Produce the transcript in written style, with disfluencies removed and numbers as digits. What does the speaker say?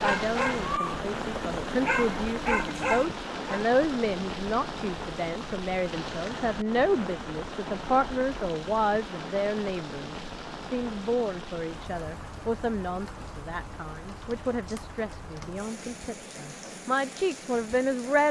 Fidelity is completely for the principal duties of both, and those men who do not choose to dance or marry themselves have no business with the partners or wives of their neighbors. Seemed born for each other, or some nonsense of that kind, which would have distressed me beyond conception. My cheeks would have been as red